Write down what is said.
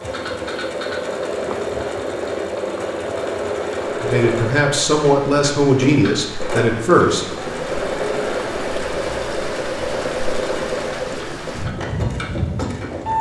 made it perhaps somewhat less homogeneous than at first.